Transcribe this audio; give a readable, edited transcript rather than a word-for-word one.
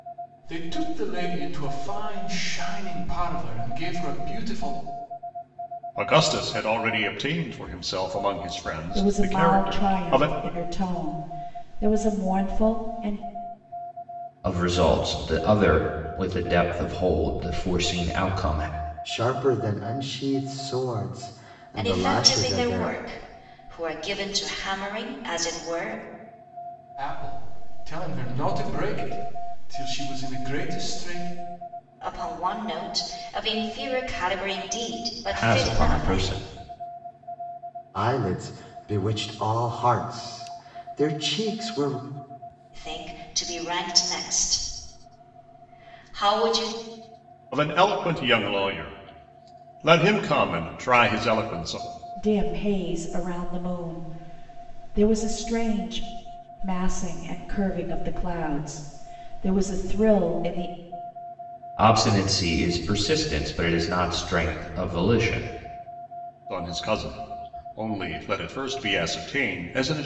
They took the lady into a fine, shining parlor and gave her a beautiful... Augustus had already obtained for himself among his friends the character of... There was a mild triumph in her tone. There was a mournful and... of results, the other with the depth of hold, the foreseen outcome. Sharper than unsheathed swords, and the lashes of their work, who are given to hammering, as it were. Apple, telling her not to break it, till she was in the greatest strait. Upon one note of inferior caliber indeed, but has upon a person. Eyelids bewitched all hearts. Their cheeks were... think to be ranked next. How would you... of an eloquent young lawyer. Let him come and try his eloquence. Dim haze around the moon. There was a strange massing and curving of the clouds. There was a thrill in the... Obstinacy is persistence, but it is not strength of volition. On his cousin. Only let it first be ascertained as an